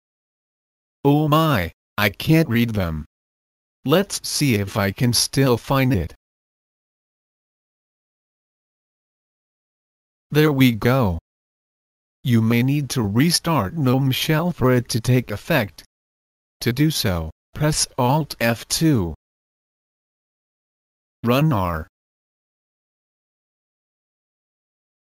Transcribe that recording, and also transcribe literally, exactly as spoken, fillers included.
Oh my, I can't read them. Let's see if I can still find it. There we go. You may need to restart GNOME Shell for it to take effect. To do so, press Alt F two. Run R.